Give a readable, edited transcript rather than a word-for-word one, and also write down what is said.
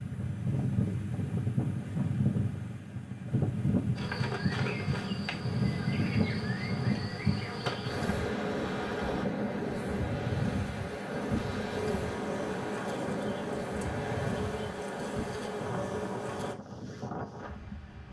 (no speech)